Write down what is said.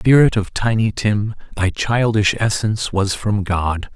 Spirit of Tiny Tim, thy childish essence was from God.